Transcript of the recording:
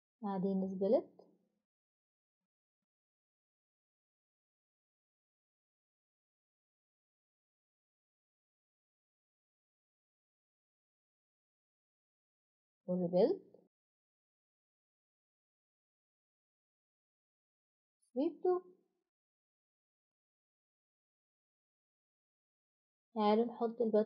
بعدين سبلت، وريبيلد، sweep to. تعالوا نحط الباترن